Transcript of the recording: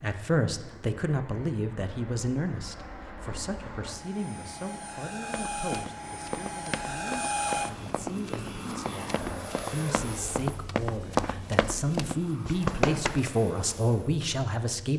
At first, they could not believe that he was in earnest, for such a proceeding was so utterly opposed to the spirit of the times that it seemed impossible for mercy's sake, or that some food be placed before us, or we shall have escaped